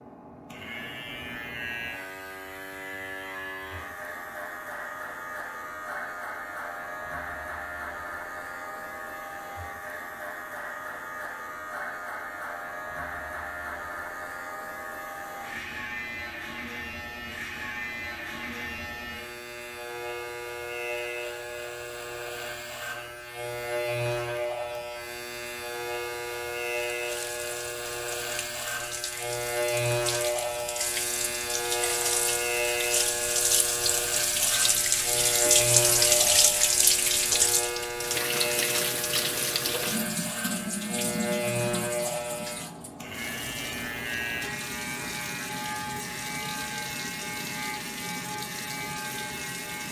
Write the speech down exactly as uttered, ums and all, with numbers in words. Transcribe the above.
(no speech)